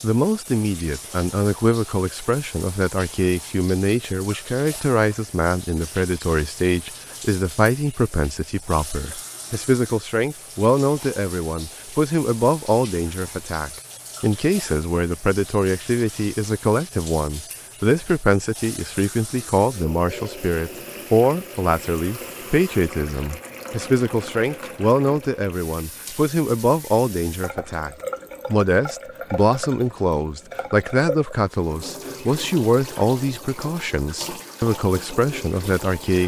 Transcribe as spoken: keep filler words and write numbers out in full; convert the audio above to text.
the most immediate and unequivocal expression of that archaic human nature which characterizes man in the predatory stage is the fighting propensity proper. His physical strength, well known to everyone, puts him above all danger of attack. In cases where the predatory activity is a collective one, this propensity is frequently called the martial spirit, or, latterly, patriotism. His physical strength, well known to everyone, puts him above all danger of attack. Modest, blossom enclosed, like that of Catullus, was she worth all these precautions? The unequivocal expression of that archaic